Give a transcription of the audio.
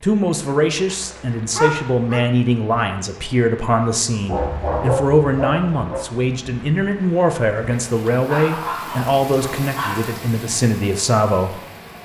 Two most voracious and insatiable man-eating lions appeared upon the scene, and for over 9 months waged an intermittent warfare against the railway and all those connected with it in the vicinity of Tsavo.